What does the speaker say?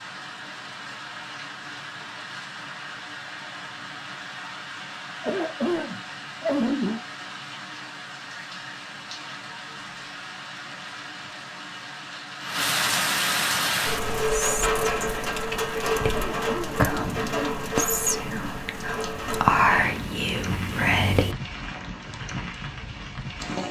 Are you ready?